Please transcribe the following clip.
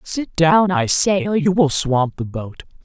Sit down, I say, or you will swamp the boat.